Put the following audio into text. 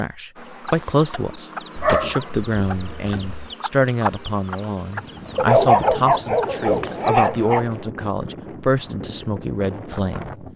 crash, quite close to us, that shook the ground, and, starting out upon the lawn, I saw the tops of the trees about the Oriental College burst into smoky red flame.